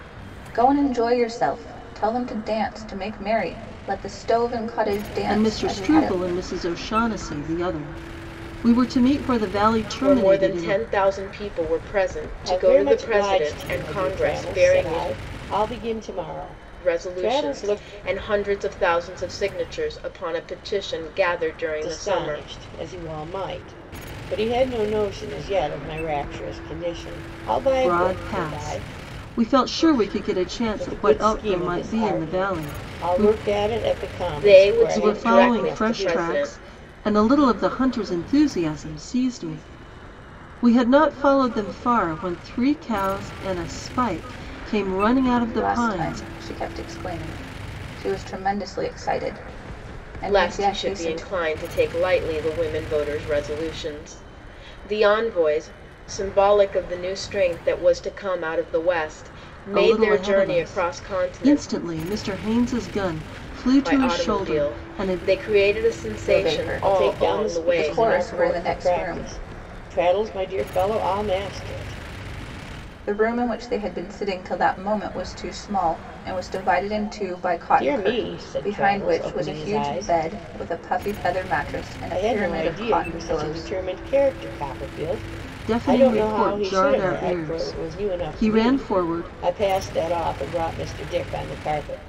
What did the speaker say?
Go and enjoy yourself. Tell them to dance, to make merry. Let the stove and cottage dance. And Mr. Struble and Mrs. O'Shaughnessy, the other. We were to meet where the valley terminated. More than 10,000 people were present to go to the President and Congress bearing it. I'll begin tomorrow. Resolutions and hundreds of thousands of signatures upon a petition gathered during the summer. As he well might. But he had no notion as yet of my rapturous condition. I'll buy a broad pass. We felt sure we could get a chance at what else there might be in the valley. I'll look at it at the Commons. They were following fresh tracks, and a little of the hunter's enthusiasm seized me. We had not followed them far when 3 cows and a spike came running out of the pines. She kept exclaiming. She was tremendously excited. And lest you should be inclined to take lightly the women voters' resolutions. The envoys, symbolic of the new strength that was to come out of the West, made their journey across continents. Instantly, Mr. Haynes's gun flew to his shoulder, and they created a sensation all along the way. The chorus were in the next room. Traddles, my dear fellow, I'll master it. The room in which they had been sitting till that moment was too small, and was divided in 2 by cotton curtains, behind which was a huge bed with a puffy feather mattress and a pyramid of cotton pillows. Determined character, Copperfield. Deafening report jarred our ears. He ran forward. I passed that off and brought Mr. Dick on the carpet.